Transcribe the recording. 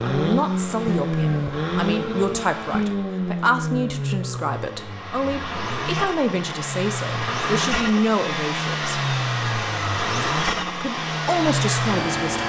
not sell your pen, your typewriter, by asking you to transcribe it. Only, if I may venture to say so, there should be no erasures. I could almost describe his wisdom.